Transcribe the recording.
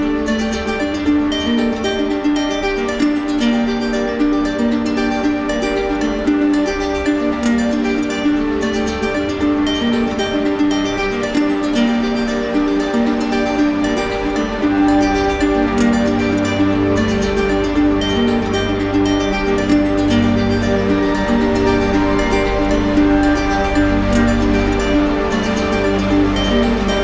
(no speech)